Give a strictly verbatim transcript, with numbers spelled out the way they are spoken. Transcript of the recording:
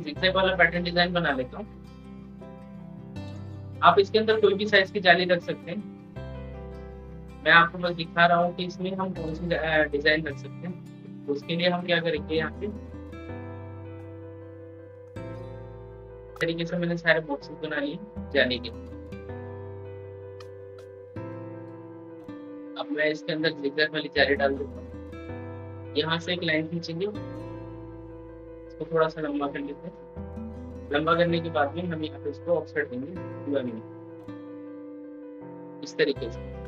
Zigzag वाला pattern design बना लेता हूँ। आप इसके अंदर कोई भी साइज की जाली रख सकते हैं। मैं आपको बस दिखा रहा हूँ कि इसमें हम कौन सी डिजाइन रख सकते हैं। उसके लिए हम क्या करेंगे, यहाँ पे तरीके से मैंने सारे बॉक्सेस बना लिए जाली के। अब मैं इसके अंदर जिग्जैग वाली जाली डाल देता हूँ। यहाँ से एक लाइन खींचेंगे, इसको थोड़ा सा लंबा कर लेते हैं। लंबा करने के बाद में हम यहाँ पे इसको ऑफसेट देंगे इस तरीके से।